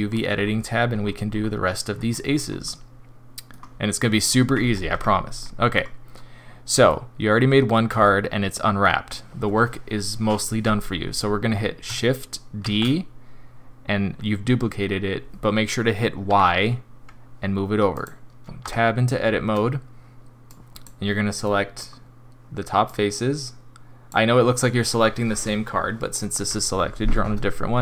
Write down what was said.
UV editing tab and we can do the rest of these aces. And it's going to be super easy, I promise. Okay, so you already made one card and it's unwrapped. The work is mostly done for you. So we're going to hit Shift D and you've duplicated it, but make sure to hit Y and move it over. Tab into edit mode and you're going to select the top faces. I know it looks like you're selecting the same card, but since this is selected, you're on a different one.